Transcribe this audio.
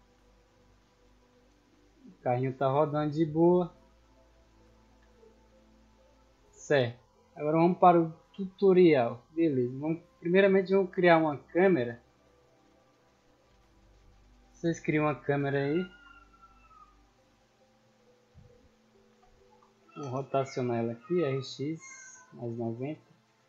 O carrinho tá rodando de boa. Certo. Agora vamos para o tutorial. Beleza. Primeiramente vamos criar uma câmera. Vocês criam uma câmera aí. Vou rotacionar ela aqui. RX mais 90.